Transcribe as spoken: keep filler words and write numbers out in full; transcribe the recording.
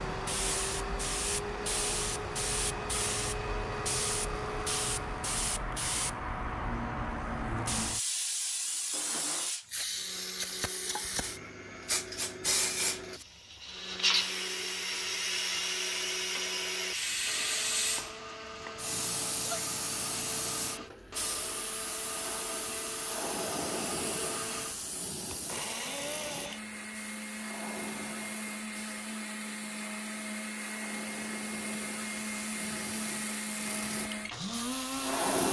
(no speech)